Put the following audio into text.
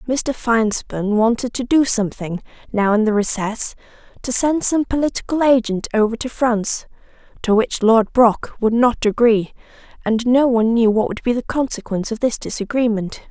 Mr. Finespun wanted to do something, now in the recess, to send some political agent over to France, to which Lord Brock would not agree, and no one knew what would be the consequence of this disagreement.